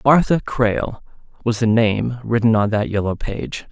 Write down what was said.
Arthur Crail was the name written on that yellow page.